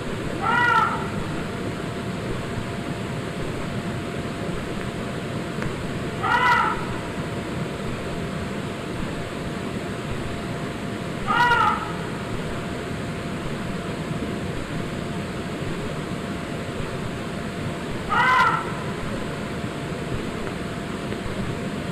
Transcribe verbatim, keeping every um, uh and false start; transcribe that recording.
(no speech)